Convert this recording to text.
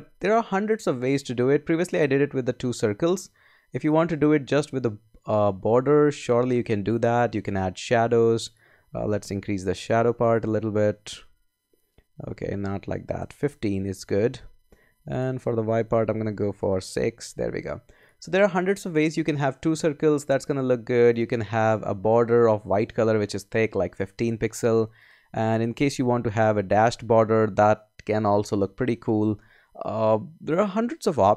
there are hundreds of ways to do it. Previously I did it with the 2 circles. If you want to do it just with the border, surely you can do that. You can add shadows. Let's increase the shadow part a little bit. Okay, not like that. 15 is good. And for the Y part, I'm gonna go for 6. There we go. So there are hundreds of ways. You can have 2 circles, that's gonna look good. You can have a border of white color which is thick, like 15 pixel. And in case you want to have a dashed border, that can also look pretty cool. There are hundreds of options.